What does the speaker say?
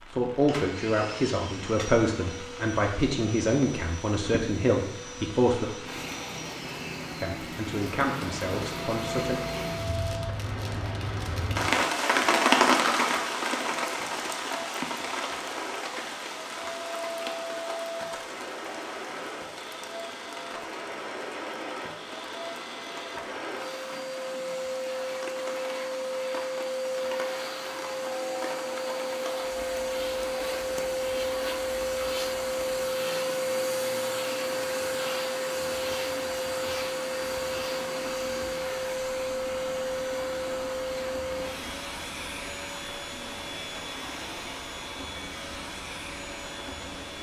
Thought Alfred drew out his army to oppose them, and by pitching his own camp on a certain hill, he forced them and to encamp themselves upon such a...